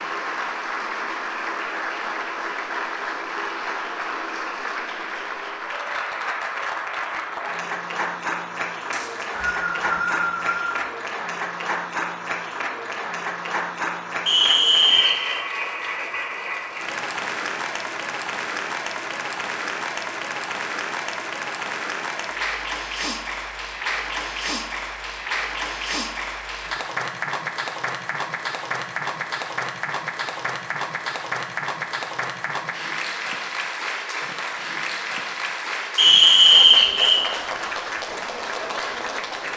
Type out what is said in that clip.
(no speech)